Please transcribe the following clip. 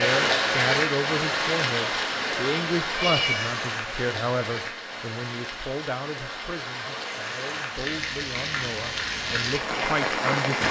hair scattered over his forehead. The angry flush had not disappeared, however, and when he was pulled out of his prison he smiled boldly on Noah and looked quite undeceived.